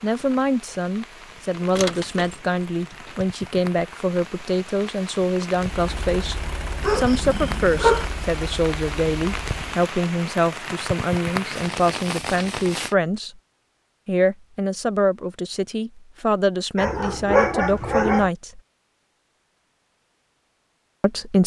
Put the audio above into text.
"Never mind, son," said Mother De Smet kindly when she came back for her potatoes and saw his downcast face. "Some supper first," said the soldier gaily, helping himself to some onions and passing the pan to his friends. Here, in a suburb of the city, Father De Smet decided to dock for the night. In